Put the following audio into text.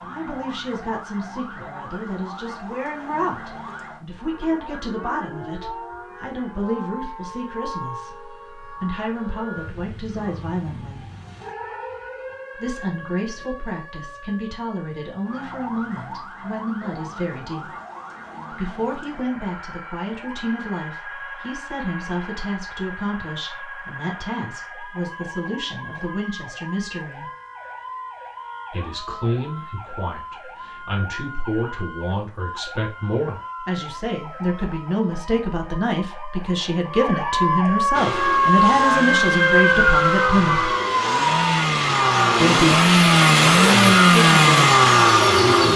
I believe she has got some secret or other that is just wearing her out. And if we can't get to the bottom of it, I don't believe Ruth will see Christmas. And Hiram Powlett wiped his eyes violently. This ungraceful practice can be tolerated only for a moment when the mud is very deep. Before he went back to the quiet routine of life, he set himself a task to accomplish, and that task was the solution of the Winchester mystery. It is clean and quiet. I'm too poor to want or expect more. As you say, there could be no mistake about the knife, because she had given it to him herself, and it had his initials engraved upon it at Plymouth.